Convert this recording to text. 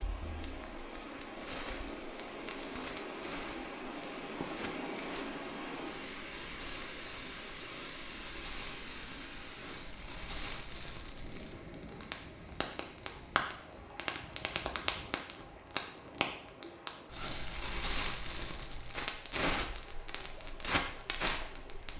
(no speech)